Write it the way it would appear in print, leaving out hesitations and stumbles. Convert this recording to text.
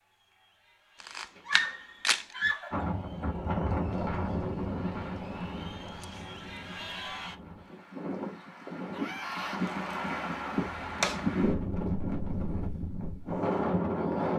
(no speech)